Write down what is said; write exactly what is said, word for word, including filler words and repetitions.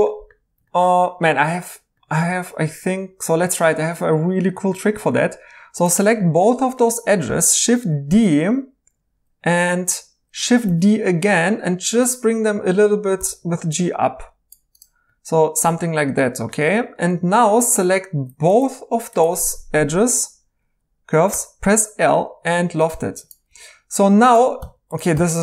uh, man, I have, I have, I think, so let's try it. I have a really cool trick for that. So select both of those edges, Shift D, and Shift D again, and just bring them a little bit with G up. So something like that, okay? And now select both of those edges, curves, press L and loft it. So now, okay, this is